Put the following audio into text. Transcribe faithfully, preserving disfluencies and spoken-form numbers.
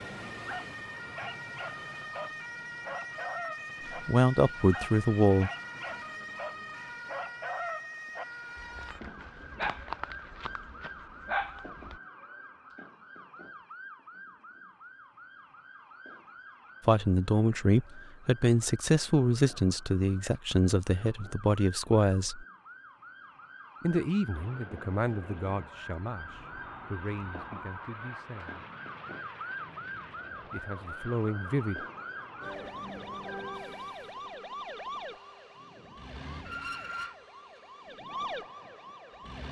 Wound upward through the wall. Fight in the dormitory had been successful resistance to the exactions of the head of the body of squires. In the evening, at the command of the god Shamash, the rains began to descend. It has a flowing, vivid,